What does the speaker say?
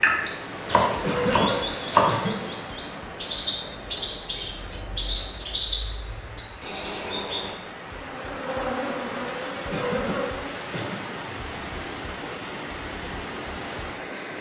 (no speech)